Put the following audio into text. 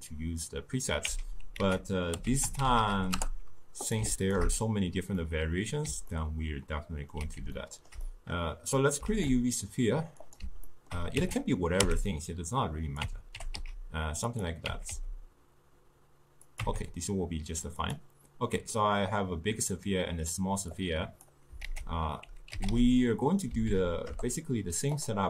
to use the presets. But this time, since there are so many different variations, then we are definitely going to do that. So let's create a UV sphere. It can be whatever things, it does not really matter. Something like that. Okay, this will be just fine. Okay, so I have a big sphere and a small sphere. We are going to do basically the same setup